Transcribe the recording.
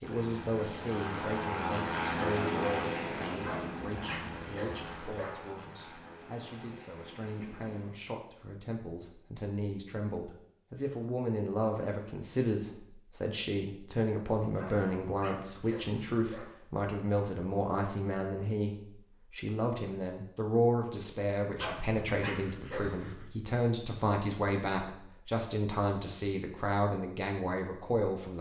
It was as though a sea, breaking against its old wall of defense, reached all its waters. As she did so, a strange pain shot through her temples, and her knees trembled. "As if a woman in love ever considers," said she, turning upon him a burning glance, which, in truth, might have melted a more icy man than he. She loved him then. The roar of despair which had penetrated into the prison. He turned to fight his way back, just in time to see the crowd in the gangway recoil from the